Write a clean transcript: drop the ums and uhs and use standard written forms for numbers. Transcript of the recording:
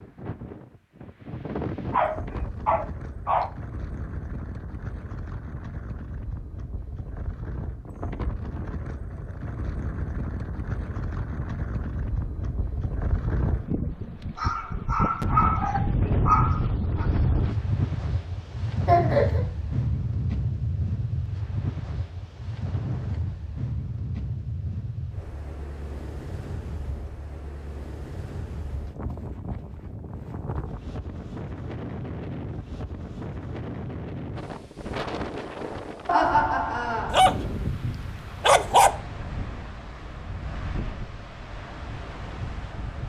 (no speech)